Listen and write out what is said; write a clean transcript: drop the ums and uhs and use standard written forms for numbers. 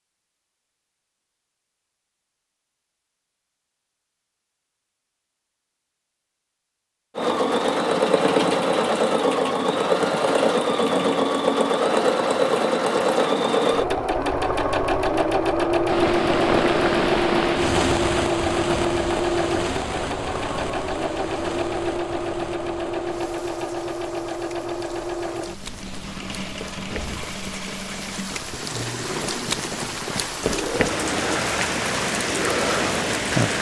(no speech)